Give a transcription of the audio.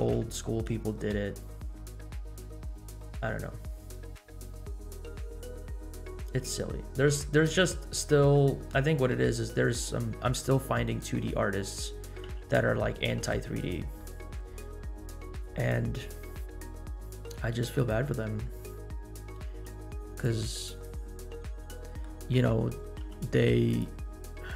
old school people did it. I don't know. It's silly. There's just still, I think what it is there's some, I'm still finding 2D artists that are like anti 3D, and I just feel bad for them, because, you know, they